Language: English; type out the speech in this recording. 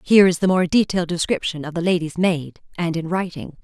Here is the more detailed description of the lady's maid, and in writing.